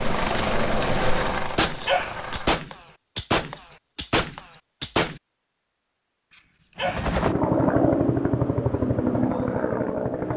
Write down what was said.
(no speech)